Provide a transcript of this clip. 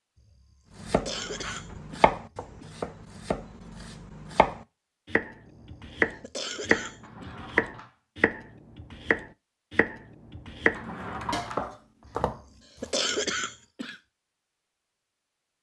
(no speech)